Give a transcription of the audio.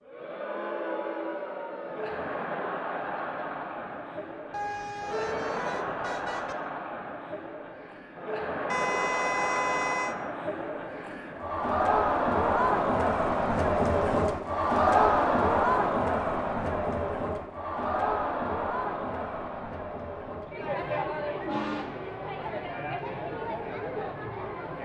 (no speech)